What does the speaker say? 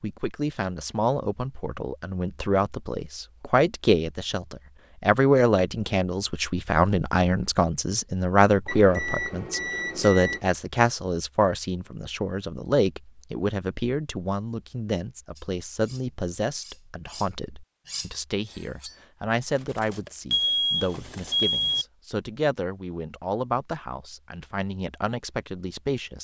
We quickly found a small open portal and went throughout the place, quite gay at the shelter, everywhere lighting candles which we found in iron sconces in the rather queer apartments, so that, as the castle is far seen from the shores of the lake, it would have appeared to one looking thence a place suddenly possessed and haunted. To stay here, and I said that I would see, though with misgivings. So together we went all about the house, and finding it unexpectedly spacious,